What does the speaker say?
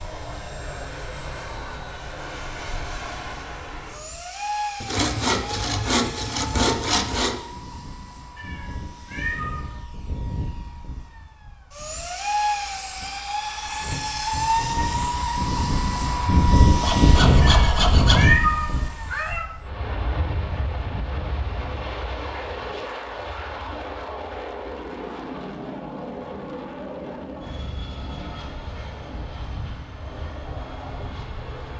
(no speech)